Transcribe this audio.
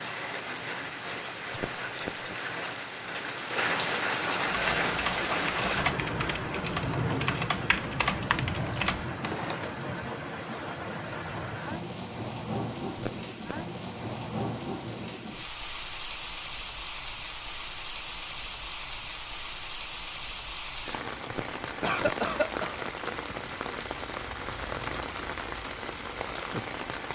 (no speech)